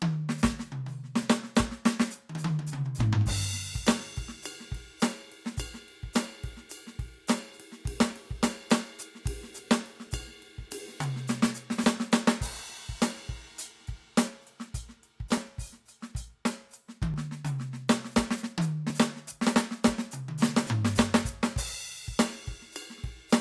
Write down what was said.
(no speech)